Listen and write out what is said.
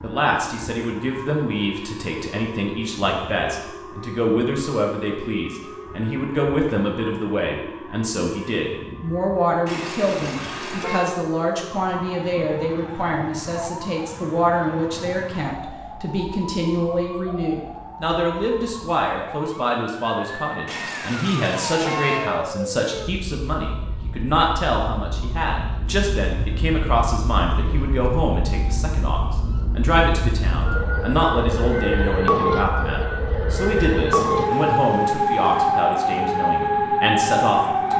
At last he said he would give them leave to take to anything each liked best, and to go whithersoever they pleased, and he would go with them a bit of the way, and so he did. More water would kill them, because the large quantity of air they require necessitates the water in which they are kept to be continually renewed. Now there lived a squire close by to his father's cottage, and he had such a great house and such heaps of money, he could not tell how much he had. Just then it came across his mind that he would go home and take the second ox, and drive it to the town, and not let his old dame know anything about the matter. So he did this, and went home and took the ox without his dame's knowing it, and set off